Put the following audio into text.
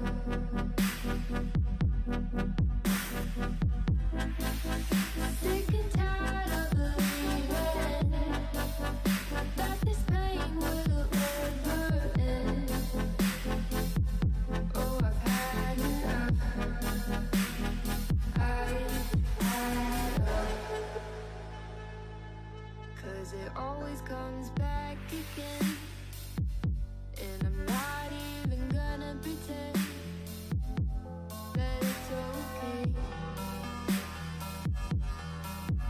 Cause it always comes back again, and I'm not even gonna pretend that it's okay.